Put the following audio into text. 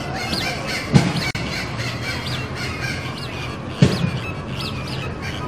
(no speech)